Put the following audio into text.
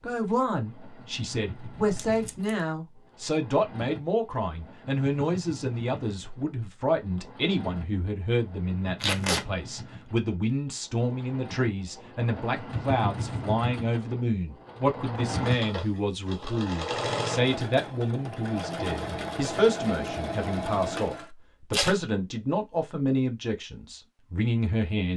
"Go on," she said. "We're safe now." So Dot made more crying, and her noises and the others would have frightened anyone who had heard them in that lonely place, with the wind storming in the trees and the black clouds flying over the moon. What could this man who was reproved say to that woman who was dead? His first emotion having passed off, the President did not offer many objections. Wringing her hands,